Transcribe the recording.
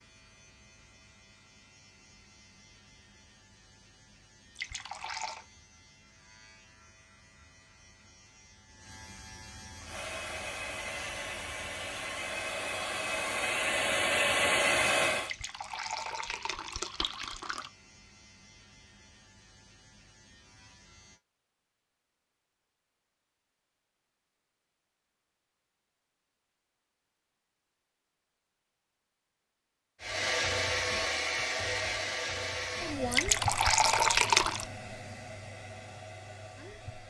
1